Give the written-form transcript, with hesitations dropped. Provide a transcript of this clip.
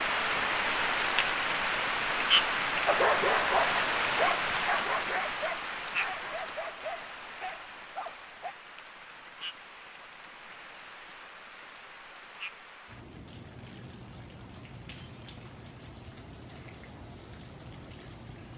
(no speech)